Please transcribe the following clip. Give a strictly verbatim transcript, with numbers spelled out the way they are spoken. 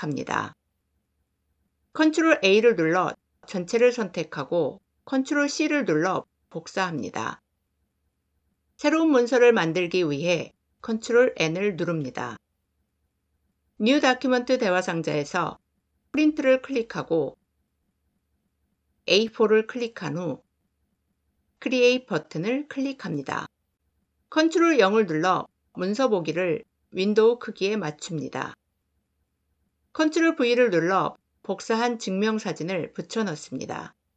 합니다. 컨트롤 에이를 눌러 전체를 선택하고 컨트롤 씨를 눌러 복사합니다. 새로운 문서를 만들기 위해 컨트롤 엔을 누릅니다. 뉴 다큐먼트 대화 상자에서 프린트를 클릭하고 에이 포를 클릭한 후 크리에이트 버튼을 클릭합니다. 컨트롤 영을 눌러 문서 보기를 윈도우 크기에 맞춥니다. 컨트롤 브이를 눌러 복사한 증명사진을 붙여 넣습니다.